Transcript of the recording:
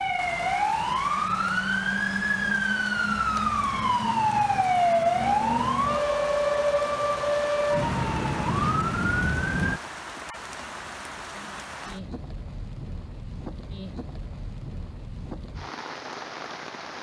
(no speech)